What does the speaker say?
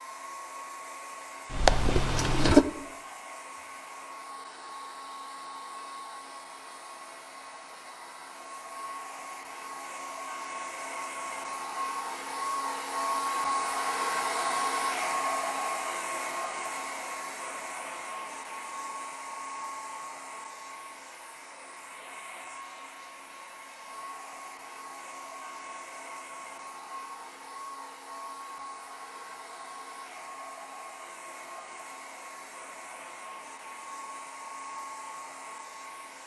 (no speech)